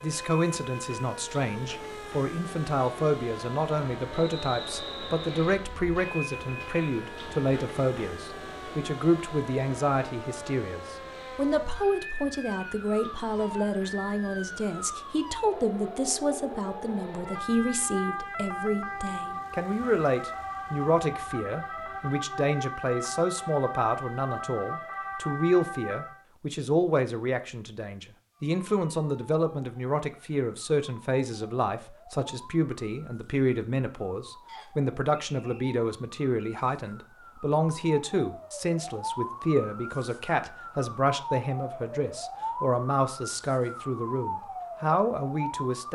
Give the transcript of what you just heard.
This coincidence is not strange, for infantile phobias are not only the prototypes, but the direct prerequisite and prelude to later phobias, which are grouped with the anxiety hysterias. When the poet pointed out the great pile of letters lying on his desk, he told them that this was about the number that he received every day. Can we relate neurotic fear, in which danger plays so small a part or none at all, to real fear, which is always a reaction to danger? The influence on the development of neurotic fear of certain phases of life, such as puberty and the period of menopause, when the production of libido is materially heightened, belongs here too, senseless with fear because a cat has brushed the hem of her dress, or a mouse has scurried through the room. How are we to establish